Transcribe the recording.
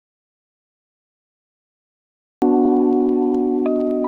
(no speech)